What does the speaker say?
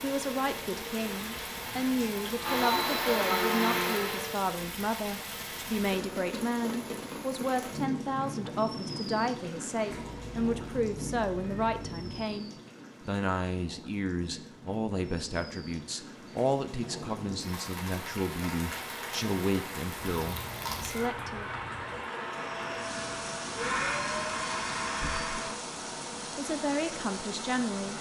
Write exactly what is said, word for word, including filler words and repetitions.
He was a right good king, and knew that the love of the boy would not leave his father and mother, who made a great man, was worth ten thousand offers to die for his sake, and would prove so when the right time came. Thine eyes, ears, all thy best attributes, all that takes cognizance of natural beauty, shall wake and fill. Selected. Was a very accomplished general,